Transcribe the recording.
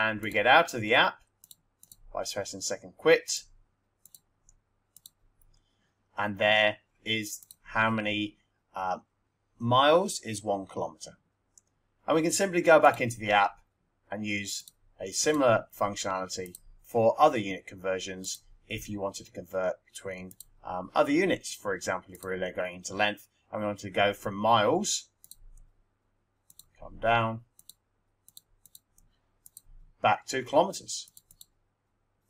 and we get out of the app by pressing second quit. And there is how many miles is 1 kilometer. And we can simply go back into the app and use a similar functionality for other unit conversions if you wanted to convert between other units. For example, if we're going into length and we want to go from miles, come down, back to kilometers.